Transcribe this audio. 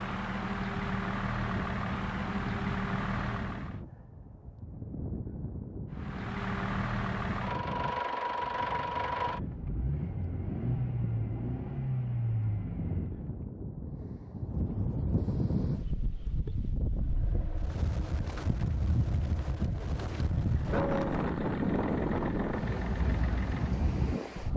(no speech)